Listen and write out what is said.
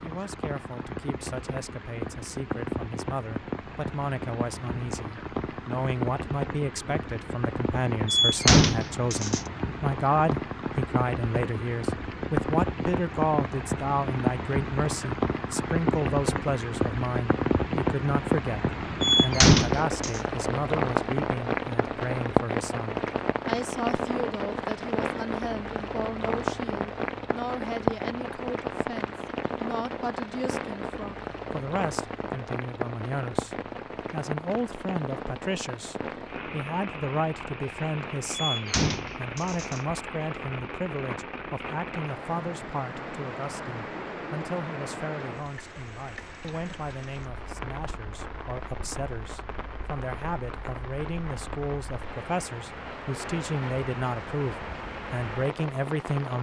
He was careful to keep such escapades a secret from his mother, but Monica was uneasy, knowing what might be expected from the companions her son had chosen. "My God," he cried in later years, "with what bitter gall didst thou in thy great mercy sprinkle those pleasures of mine?" He could not forget, and at Tagaste his mother was weeping and praying for her son. "I saw Theodulf that he was unhelmed and bore no shield, nor had he any coat of fence, naught but a deerskin frock." For the rest, continued Romanianus, as an old friend of Patricius, he had the right to befriend his son, and Monica must grant him the privilege of acting a father's part to Augustine until he was fairly launched in life, who went by the name of smashers or upsetters, from their habit of raiding the schools of professors whose teaching they did not approve, and breaking everything on